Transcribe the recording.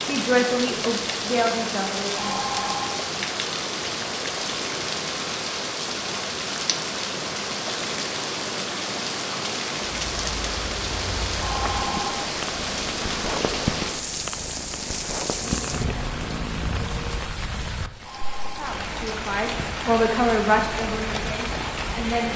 She joyfully availed herself of the chance. How? She replied, while the color rushed over her face, and then